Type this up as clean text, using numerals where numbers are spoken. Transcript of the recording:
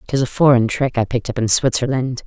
'Tis a foreign trick I picked up in Switzerland.